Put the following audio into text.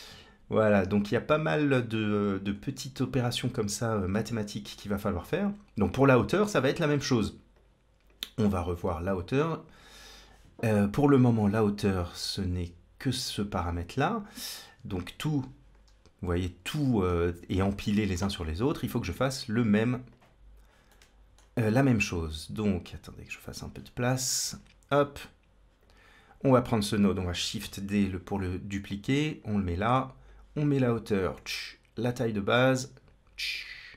Voilà, donc il y a pas mal de petites opérations comme ça, mathématiques, qu'il va falloir faire. Donc pour la hauteur, ça va être la même chose. On va revoir la hauteur. Pour le moment, la hauteur, ce n'est que ce paramètre-là. Donc tout, vous voyez, tout est empilé les uns sur les autres. Il faut que je fasse la même chose. Donc, attendez que je fasse un peu de place. Hop. On va prendre ce node, on va Shift D pour le dupliquer. On le met là. On met la hauteur, la taille de base,